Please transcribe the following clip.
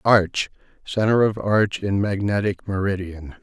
Arch, center of arch in magnetic meridian.